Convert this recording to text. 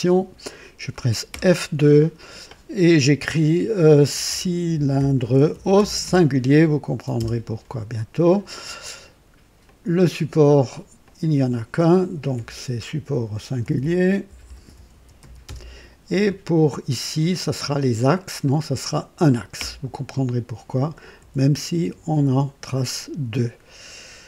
Je presse F2 et j'écris cylindre au singulier. Vous comprendrez pourquoi bientôt. Le support, il n'y en a qu'un, donc c'est support au singulier. Et pour ici, ça sera les axes. Non, ça sera un axe. Vous comprendrez pourquoi, même si on en trace deux.